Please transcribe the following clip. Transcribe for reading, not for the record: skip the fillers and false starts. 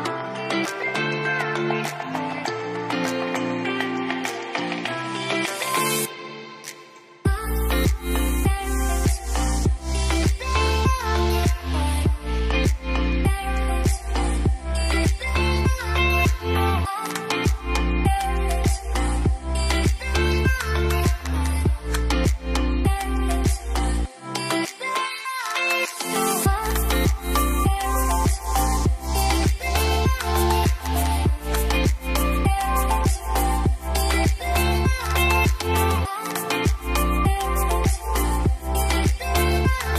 (no speech)